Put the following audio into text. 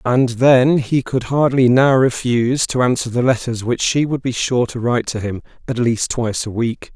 and then he could hardly now refuse to answer the letters which she would be sure to write to him at least twice a week.